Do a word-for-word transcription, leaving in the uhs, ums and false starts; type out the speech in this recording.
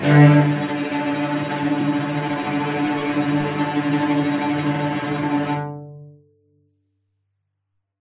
(no speech)